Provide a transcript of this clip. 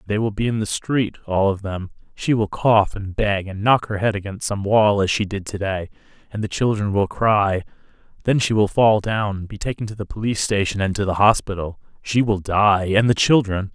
They will be in the street, all of them. She will cough and beg and knock her head against some wall as she did today, and the children will cry. Then she will fall down, be taken to the police station and to the hospital. She will die, and the children,